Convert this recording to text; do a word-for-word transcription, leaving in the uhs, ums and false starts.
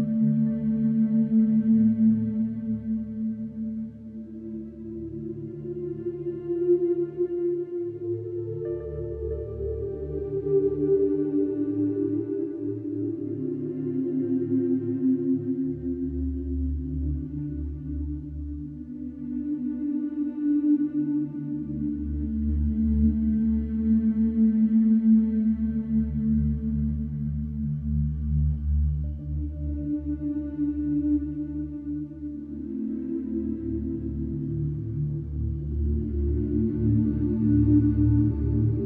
(no speech)